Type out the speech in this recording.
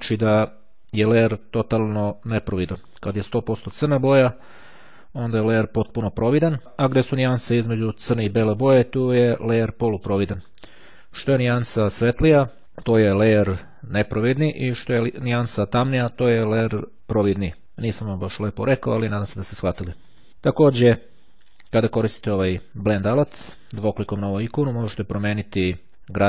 znači da je layer totalno neprovidan. Kad je 100% crna boja, onda je layer potpuno providan, a gdje su nijanse između crne i bele boje, tu je layer poluprovidan. Što je nijansa svetlija, to je layer neprovidni, i što je nijansa tamnija, to je layer providni. Nisam vam baš lepo rekao, ali nadam se da ste shvatili. Također, kada koristite ovaj blend alat, dvoklikom na ovu ikonu možete promeniti